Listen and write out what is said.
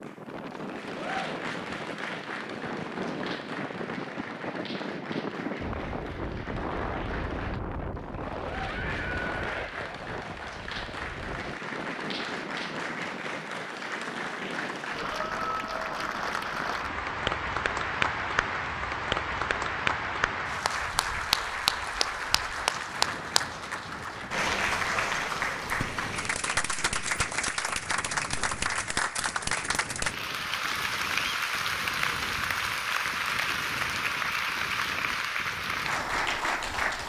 (no speech)